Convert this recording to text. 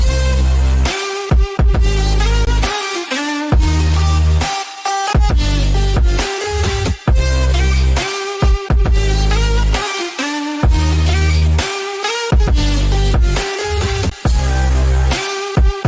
(no speech)